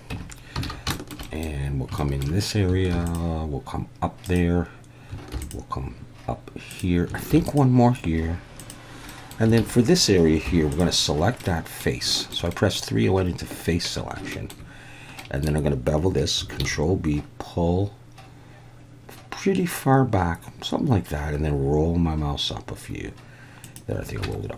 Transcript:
And we'll come in this area, we'll come up there, we'll come up here, I think one more here. And then for this area here, we're going to select that face. So I press 3, I went into face selection. And then I'm going to bevel this, Control B, pull pretty far back, something like that, and then roll my mouse up a few. Then I think I'll roll it up